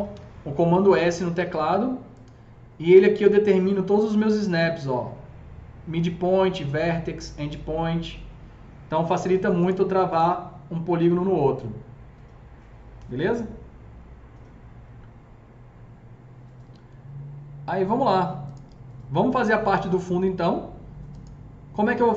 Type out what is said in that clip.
o comando S no teclado, e ele aqui eu determino todos os meus snaps, ó, midpoint, vertex, endpoint. Então facilita muito eu travar um polígono no outro. Beleza? Aí vamos lá. Vamos fazer a parte do fundo então. Como é que eu vou